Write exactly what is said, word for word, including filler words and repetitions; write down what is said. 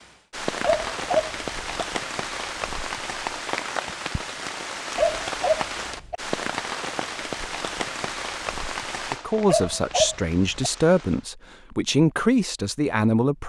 The cause of such strange disturbance, which increased as the animal approached.